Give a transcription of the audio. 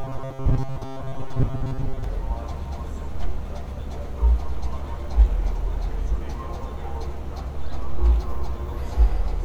(no speech)